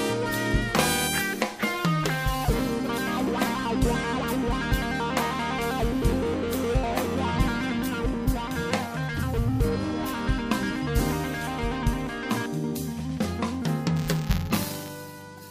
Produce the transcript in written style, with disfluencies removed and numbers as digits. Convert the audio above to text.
(no speech)